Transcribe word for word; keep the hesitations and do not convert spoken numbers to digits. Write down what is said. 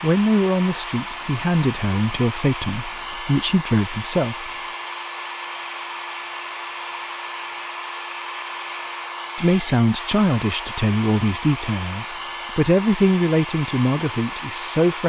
When they were on the street, he handed her into a phaeton, which he drove himself. It may sound childish to tell you all these details, but everything relating to Marguerite is so